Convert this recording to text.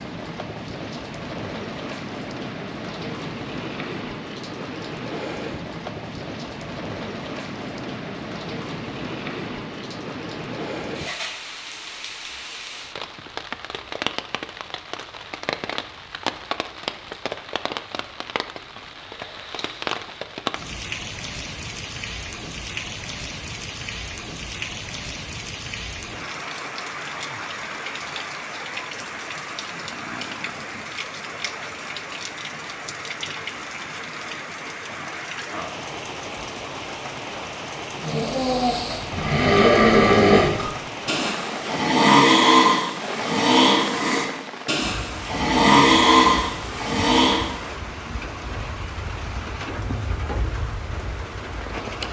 (no speech)